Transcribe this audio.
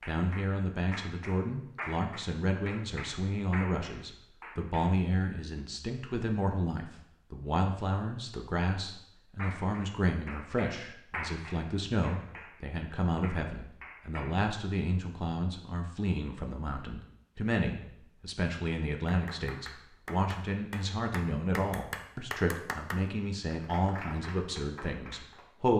Down here on the banks of the Jordan, larks and redwings are swinging on the rushes. The balmy air is instinct with immortal life. The wildflowers, the grass, and the farmer's grain are fresh, as if, like the snow, they had come out of heaven, and the last of the angel clouds are fleeing from the mountain. To many, especially in the Atlantic states, Washington is hardly known at all. First trick of making me say all kinds of absurd things.